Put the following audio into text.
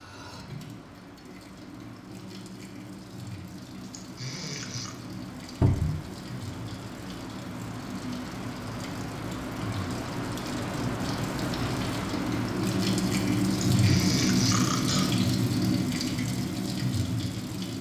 (no speech)